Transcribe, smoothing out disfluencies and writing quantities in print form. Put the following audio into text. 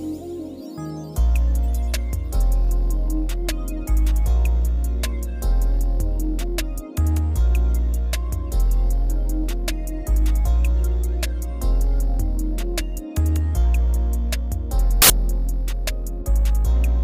(no speech)